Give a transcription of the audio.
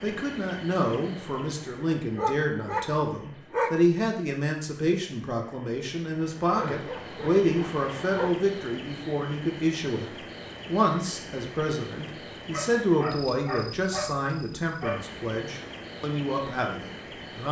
They could not know, for Mr. Lincoln dared not tell them, that he had the Emancipation Proclamation in his pocket, waiting for a Federal victory before he could issue it. Once, as president, he said to a boy who had just signed the temperance pledge, "Pulling you up out of there."